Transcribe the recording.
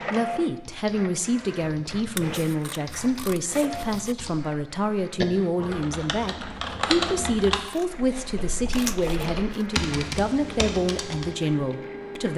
Lafitte, having received a guarantee from General Jackson for a safe passage from Barataria to New Orleans and back, he proceeded forthwith to the city where he had an interview with Governor Claiborne and the General.